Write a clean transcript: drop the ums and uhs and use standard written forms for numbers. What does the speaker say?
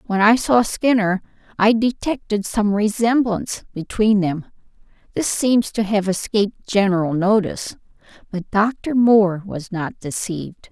When I saw Skinner, I detected some resemblance between them. This seems to have escaped general notice, but Dr. Moore was not deceived.